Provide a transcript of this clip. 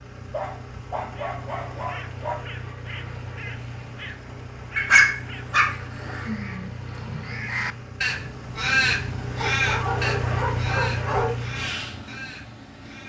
(no speech)